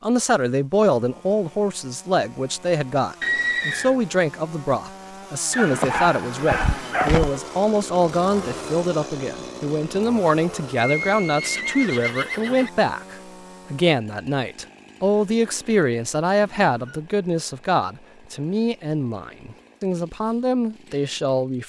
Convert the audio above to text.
On the Saturday, they boiled an old horse's leg which they had got, and so we drank of the broth. As soon as they thought it was ready, when it was almost all gone, they filled it up again. We went in the morning to gather ground nuts to the river, and went back again that night. Oh, the experience that I have had of the goodness of God to me and mine. Things upon them, they shall refresh.